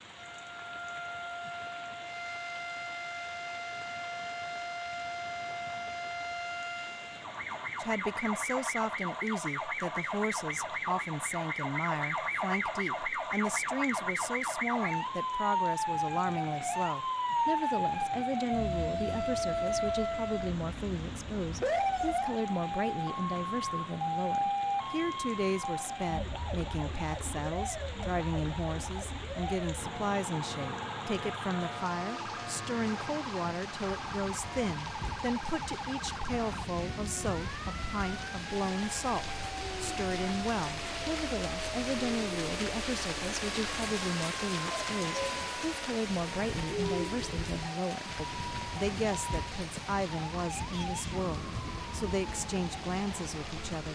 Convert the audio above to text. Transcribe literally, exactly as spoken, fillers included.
Had become so soft and oozy that the horses often sank in mire, flank deep, and the streams were so swollen that progress was alarmingly slow. Nevertheless, as a general rule, the upper surface, which is probably more fully exposed, is colored more brightly and diversely than the lower. Here two days were spent making pack saddles, driving in horses, and getting supplies in shape. Take it from the fire, stir in cold water till it grows thin, then put to each pailful of soap a pint of blown salt. Stir it in well. Nevertheless, as a general rule, the upper surface, which is probably more fully exposed, is colored more brightly and diversely than the lower. They guessed that Prince Ivan was in this world, so they exchanged glances with each other.